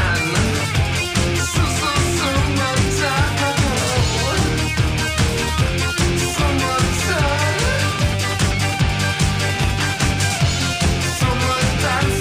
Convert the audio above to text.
(no speech)